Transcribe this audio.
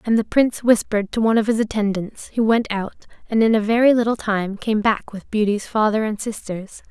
And the prince whispered to one of his attendants, who went out, and in a very little time came back with Beauty's father and sisters.